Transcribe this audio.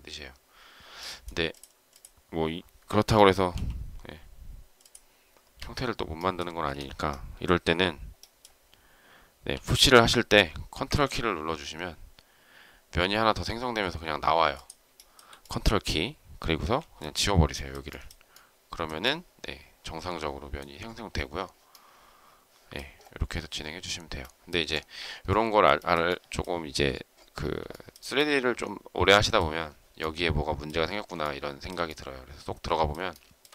뜻이에요. 근데 뭐 그렇다고 해서 형태를 또 못 만드는 건 아니니까, 이럴 때는 푸시를 하실 때 컨트롤 키를 눌러주시면 면이 하나 더 생성되면서 그냥 나와요. 컨트롤 키, 그리고서 그냥 지워버리세요, 여기를. 그러면은 정상적으로 면이 생성되고요. 이렇게 해서 진행해 주시면 돼요. 근데 이제 이런 걸 조금 이제 그 3D를 좀 오래 하시다 보면 여기에 뭐가 문제가 생겼구나 이런 생각이 들어요. 그래서 쏙 들어가 보면